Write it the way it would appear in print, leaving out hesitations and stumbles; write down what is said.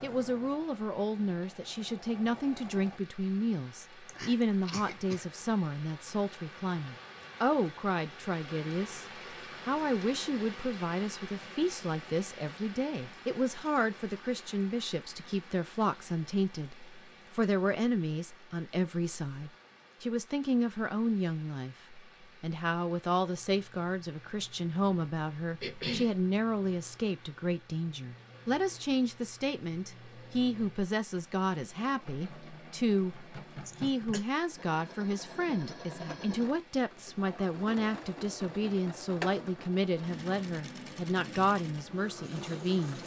It was a rule of her old nurse that she should take nothing to drink between meals, even in the hot days of summer in that sultry climate. "Oh," cried Trigetius, "how I wish you would provide us with a feast like this every day!" It was hard for the Christian bishops to keep their flocks untainted, for there were enemies on every side. She was thinking of her own young life, and how, with all the safeguards of a Christian home about her, she had narrowly escaped a great danger. Let us change the statement, "He who possesses God is happy," to "He who has God for his friend is happy." Into what depths might that one act of disobedience so lightly committed have led her, had not God in his mercy intervened?